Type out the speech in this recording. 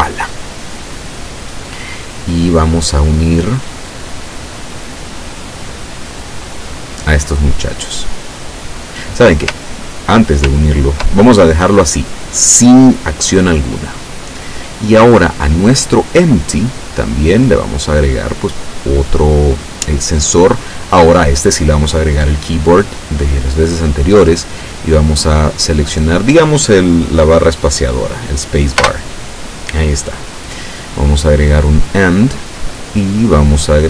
ala. Y vamos a unir a estos muchachos. ¿Saben qué? Antes de unirlo, vamos a dejarlo así, sin acción alguna. Y ahora a nuestro empty también le vamos a agregar pues otro sensor. Ahora a este sí le vamos a agregar el keyboard de las veces anteriores y vamos a seleccionar, digamos, la barra espaciadora, el spacebar. Ahí está. Vamos a agregar un AND y vamos a